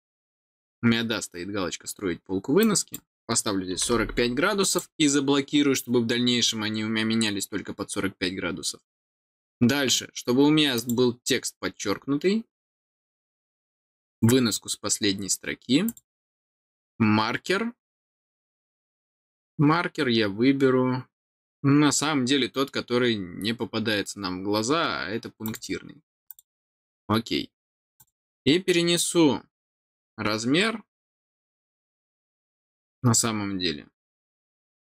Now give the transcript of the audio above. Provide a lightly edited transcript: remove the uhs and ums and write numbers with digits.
У меня, да, стоит галочка «Строить полку выноски». Поставлю здесь 45 градусов и заблокирую, чтобы в дальнейшем они у меня менялись только под 45 градусов. Дальше, чтобы у меня был текст подчеркнутый, выноску с последней строки, маркер. Маркер я выберу, на самом деле, тот, который не попадается нам в глаза, а это пунктирный. Окей. И перенесу размер, на самом деле,